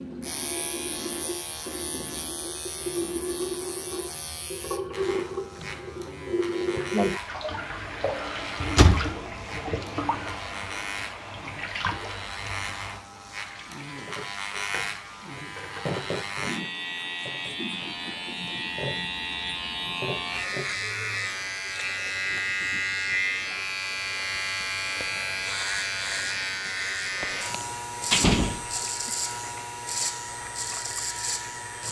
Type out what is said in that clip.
Vale.